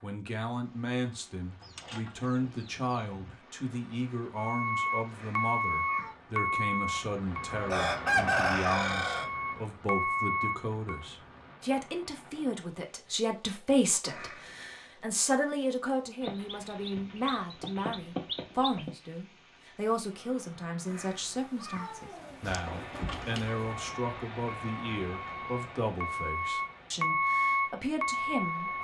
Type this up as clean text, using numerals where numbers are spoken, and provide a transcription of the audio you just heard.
when gallant Manston returned the child to the eager arms of the mother, there came a sudden terror into the eyes of both the Dakotas. She had interfered with it. She had defaced it. And suddenly it occurred to him he must have been mad to marry. Foreigners do. They also kill sometimes in such circumstances. Now, an arrow struck above the ear of Doubleface. Appeared to him